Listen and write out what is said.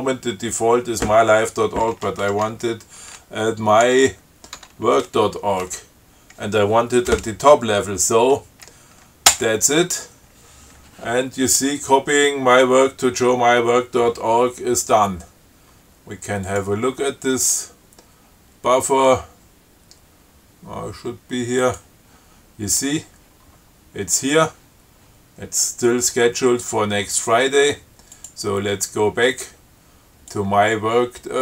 moment the default is mylife.org, but I want it at mywork.org, and I want it at the top level. So that's it. And you see, copying my work to joemywork.org is done. We can have a look at this buffer. Oh, should be here. You see, it's here. It's still scheduled for next Friday. So let's go back to my work